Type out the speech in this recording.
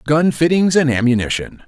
gun fittings and ammunition.